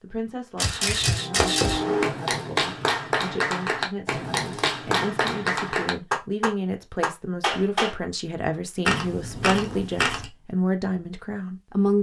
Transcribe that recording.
The princess lost no time which it glanced in its hands, and instantly disappeared, leaving in its place the most beautiful prince she had ever seen. He was splendidly dressed and wore a diamond crown. Among